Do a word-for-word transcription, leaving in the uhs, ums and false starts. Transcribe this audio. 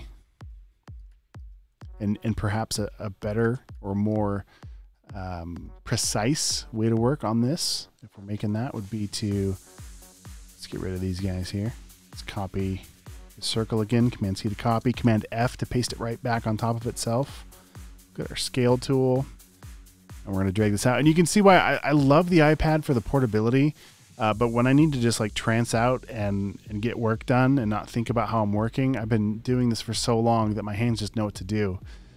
and, and perhaps a, a better or more um, precise way to work on this, if we're making that, would be to, let's get rid of these guys here. Let's copy the circle again, Command C to copy, Command F to paste it right back on top of itself. Got our scale tool, and we're going to drag this out. And you can see why I, I love the iPad for the portability, uh, but when I need to just like trance out and, and get work done and not think about how I'm working, I've been doing this for so long that my hands just know what to do.